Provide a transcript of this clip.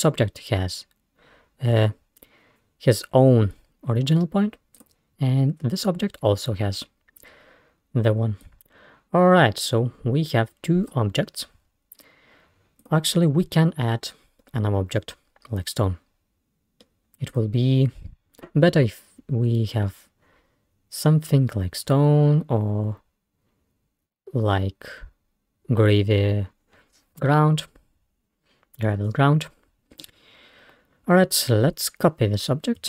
subject has his own original point, and this object also has the one. Alright, so we have two objects. Actually, we can add another object like stone. It will be better if we have something like stone or like gravel ground. Alright, let's copy this object